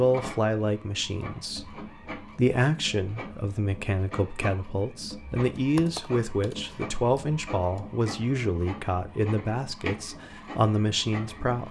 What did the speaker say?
fly-like machines. The action of the mechanical catapults and the ease with which the 12-inch ball was usually caught in the baskets on the machine's prow.